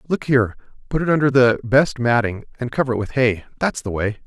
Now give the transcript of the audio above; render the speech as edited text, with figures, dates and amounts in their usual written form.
Look here, put it under the best matting and cover it with hay. That's the way.